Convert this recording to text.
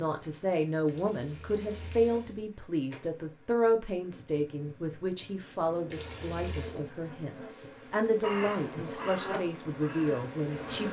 Not to say no woman could have failed to be pleased at the thorough painstaking with which he followed the slightest of her hints, and the delight his flushed face would reveal when she